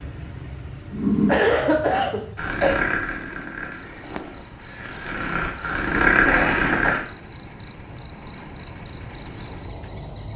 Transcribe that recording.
(no speech)